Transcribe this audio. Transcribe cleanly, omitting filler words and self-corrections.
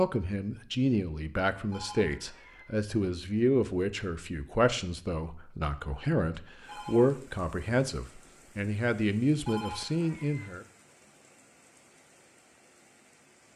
welcomed him genially back from the States, as to his view of which her few questions, though not coherent, were comprehensive, and he had the amusement of seeing in her